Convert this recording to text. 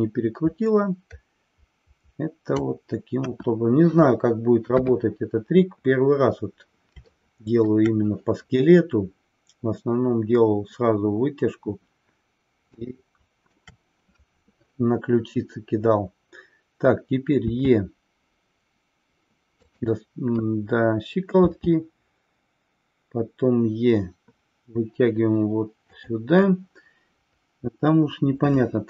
не перекрутила. Это вот таким вот образом. Не знаю, как будет работать этот трик. Первый раз вот делаю именно по скелету. В основном делал сразу вытяжку и на ключицы кидал. Так, теперь Е до щиколотки. Потом Е вытягиваем вот сюда. А там уж непонятно.